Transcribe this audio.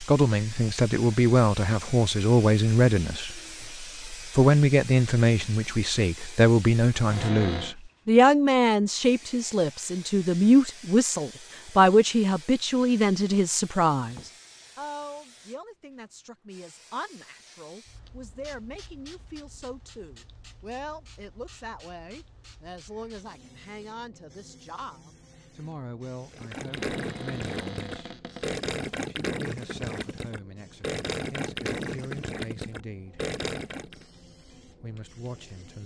Godalming thinks that it would be well to have horses always in readiness, for when we get the information which we seek, there will be no time to lose. The young man shaped his lips into the mute whistle by which he habitually vented his surprise. Oh, the only thing that struck me as unnatural was their making you feel so too. Well, it looks that way, as long as I can hang on to this job. Tomorrow will, I hope, mend all this. She will be herself at home in Exeter. His is a curious case indeed. We must watch him to